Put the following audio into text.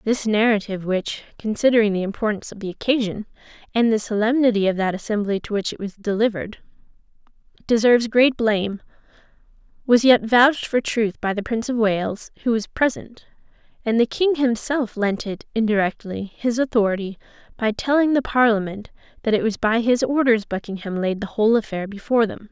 This narrative which, considering the importance of the occasion, and the solemnity of that assembly to which it was delivered, deserves great blame, was yet vouched for truth by the Prince of Wales, who was present, and the King himself lent it, indirectly, his authority, by telling the Parliament that it was by his orders Buckingham laid the whole affair before them.